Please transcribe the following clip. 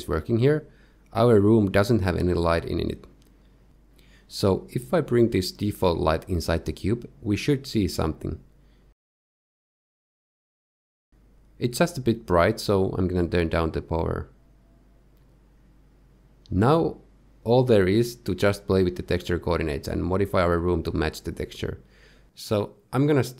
working here, our room doesn't have any light in it. So if I bring this default light inside the cube, we should see something. It's just a bit bright, so I'm gonna turn down the power. Now all there is to just play with the texture coordinates and modify our room to match the texture. So I'm gonna